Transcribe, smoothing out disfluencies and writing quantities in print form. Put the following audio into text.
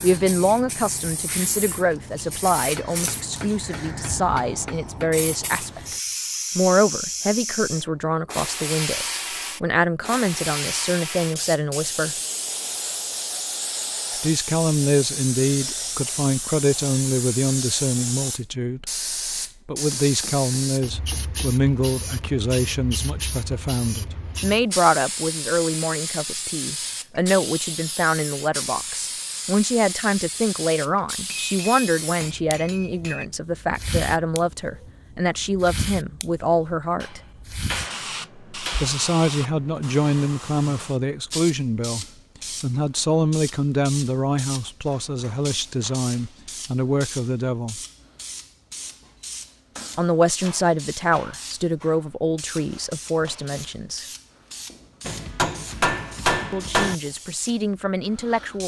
We have been long accustomed to consider growth as applied almost exclusively to size in its various aspects. Moreover, heavy curtains were drawn across the window. When Adam commented on this, Sir Nathaniel said in a whisper, "These calumnies, indeed, could find credit only with the undiscerning multitude, but with these calumnies were mingled accusations much better founded." The maid brought up, with his early morning cup of tea, a note which had been found in the letterbox. When she had time to think later on, she wondered when she had any ignorance of the fact that Adam loved her, and that she loved him with all her heart. The Society had not joined in the clamour for the Exclusion Bill, and had solemnly condemned the Rye House plot as a hellish design and a work of the devil. On the western side of the tower stood a grove of old trees of forest dimensions. Changes proceeding from an intellectual